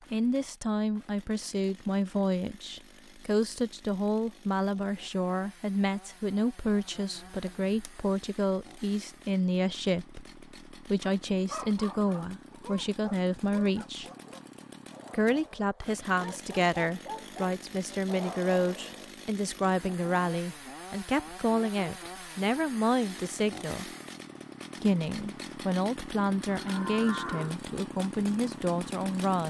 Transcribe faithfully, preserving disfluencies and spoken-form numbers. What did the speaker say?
In this time I pursued my voyage, coasted the whole Malabar shore, and met with no purchase but a great Portugal East India ship, which I chased into Goa, where she got out of my reach. Curly clapped his hands together, writes Mister Minigarode, in describing the rally, and kept calling out, "Never mind the signal," beginning when old Planter engaged him to accompany his daughter on ride.